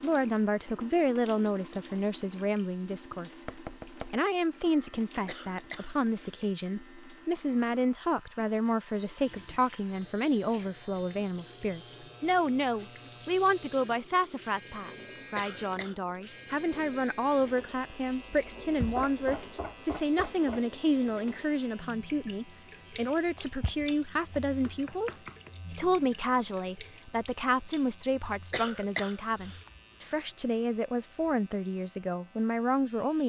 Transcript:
Laura Dunbar took very little notice of her nurse's rambling discourse, and I am fain to confess that, upon this occasion, Mrs. Madden talked rather more for the sake of talking than from any overflow of animal spirits. No, we want to go by Sassafras Path, cried John and Dorry. Haven't I run all over Clapham, Brixton, and Wandsworth, to say nothing of an occasional incursion upon Putney, in order to procure you 6 pupils? He told me casually that the captain was 3 parts drunk in his own cabin. Fresh today as it was 34 years ago, when my wrongs were only